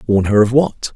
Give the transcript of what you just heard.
Warn her of what?